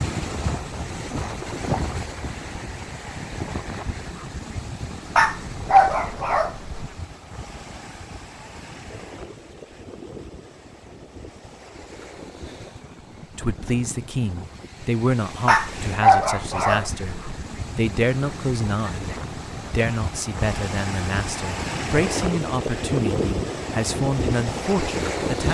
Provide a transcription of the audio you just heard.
'Twould please the king, they were not hot to hazard such disaster. They dared not close an eye, dare not see better than their master. Bracing an opportunity has formed an unfortunate attack.